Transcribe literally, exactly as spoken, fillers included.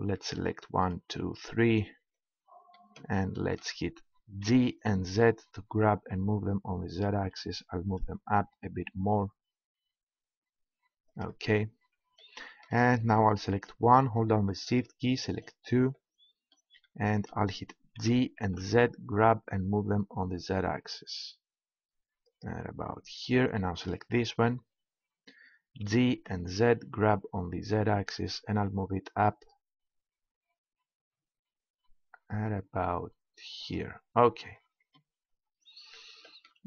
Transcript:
let's select one, two, three, and let's hit D and Z to grab and move them on the Z axis. I'll move them up a bit more. Okay, and now I'll select one, hold down the shift key, select two, and I'll hit D and Z, grab and move them on the Z axis. And about here, and I'll select this one, D and Z, grab on the Z axis, and I'll move it up at about here. Okay.